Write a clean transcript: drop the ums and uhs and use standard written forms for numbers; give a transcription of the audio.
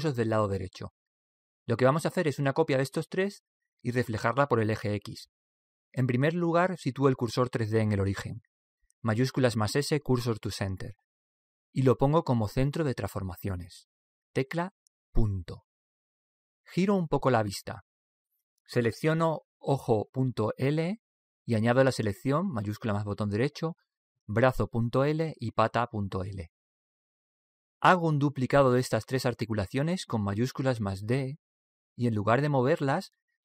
del lado derecho. Lo que vamos a hacer es una copia de estos tres y reflejarla por el eje X. En primer lugar, sitúo el cursor 3D en el origen. Mayúsculas más S, cursor to center. Y lo pongo como centro de transformaciones. Tecla punto. Giro un poco la vista. Selecciono ojo.L y añado la selección, mayúscula más botón derecho, brazo.L y pata.L. Hago un duplicado de estas tres articulaciones con mayúsculas más D y en lugar de moverlas,